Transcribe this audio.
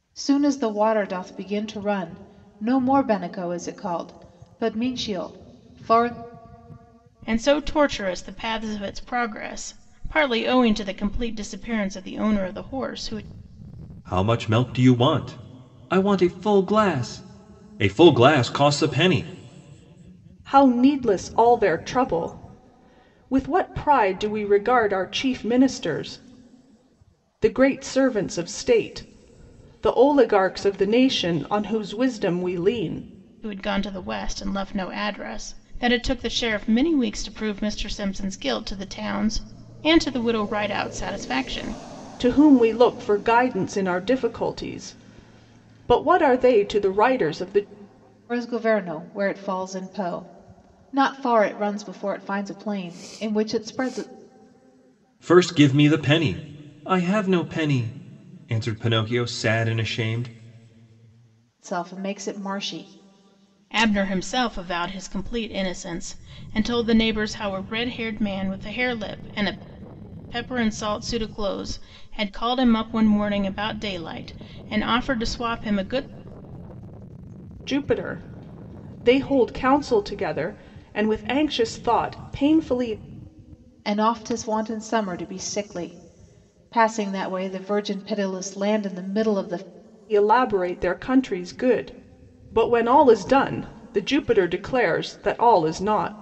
Soon as the water doth begin to run, no more Benico is it called, but Mincio, and so tortuous the paths of its progress, partly owing to the complete disappearance of the owner of the horse, who... How much milk do you want? I want a full glass. A full glass costs a penny. How needless all their trouble! With what pride do we regard our chief ministers, the great servants of state, the oligarchs of the nation on whose wisdom we lean, who had gone to the West and left no address, that it took the sheriff many weeks to prove Mr. Simpson's guilt to the town's and to the widow Rideout's satisfaction, to whom we look for guidance in our difficulties. But what are they to the writers of the Governo, where it falls in Po? Not far it runs before it finds a plain, in which it spreads it. First give me the penny. I have no penny, answered Pinocchio, sad and ashamed. Itself and makes it marshy. Abner himself avowed his complete innocence, and told the neighbors how a red-haired man with a hare lip and a pepper and salt suit of clothes had called him up one morning about daylight and offered to swap him a good... Jupiter, they hold counsel together, and with anxious thought painfully... And oft 'tis wont in summer to be sickly. Passing that way, the virgin pitiless land in the middle of the... elaborate their country's good. But when all is done, the Jupiter declares that all is not.